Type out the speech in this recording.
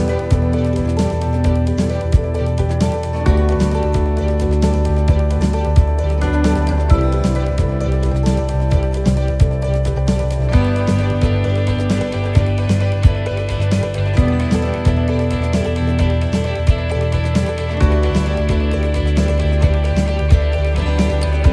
(no speech)